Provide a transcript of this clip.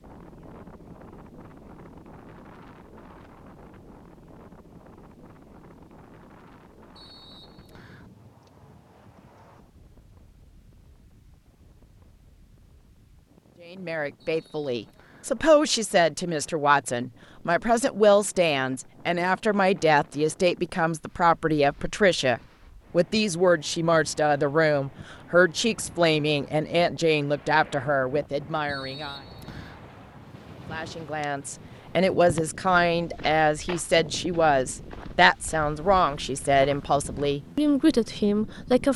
Jane Merrick faithfully. Suppose, she said to Mr. Watson, my present will stands, and after my death the estate becomes the property of Patricia. With these words she marched out of the room, her cheeks flaming, and Aunt Jane looked after her with admiring eyes. Flashing glance, and it was as kind as he said she was. That sounds wrong, she said impulsively. William greeted him like a